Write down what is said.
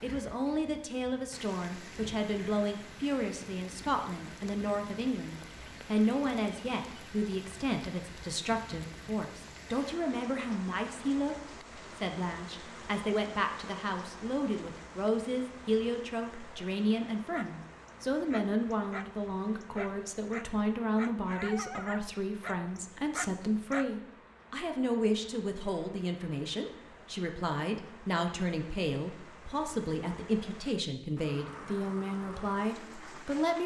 It was only the tale of a storm which had been blowing furiously in Scotland and the north of England, and no one as yet knew the extent of its destructive force. "Don't you remember how nice he looked?" said Blanche, as they went back to the house loaded with roses, heliotrope, geranium, and fern. So the men unwound the long cords that were twined around the bodies of our three friends and set them free. "I have no wish to withhold the information," she replied, now turning pale, possibly at the imputation conveyed. The young man replied, "But let me